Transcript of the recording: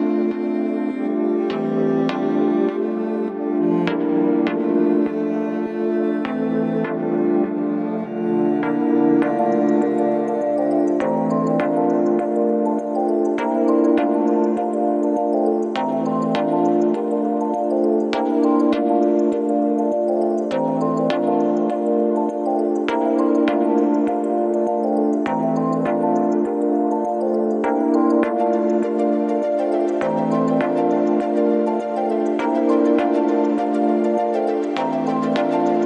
(no speech)